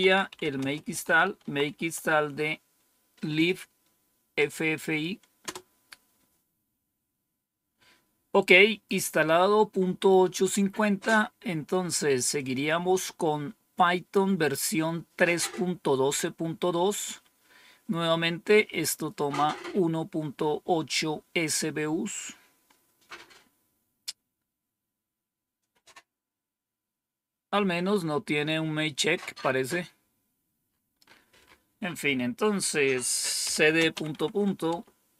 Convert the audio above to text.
el make install de libffi. Ok, instalado .850, entonces seguiríamos con Python versión 3.12.2. Nuevamente esto toma 1.8 SBUs. Al menos no tiene un make check, parece. En fin, entonces cd ...